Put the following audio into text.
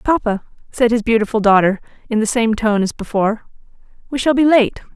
"Papa," said his beautiful daughter, in the same tone as before, "we shall be late.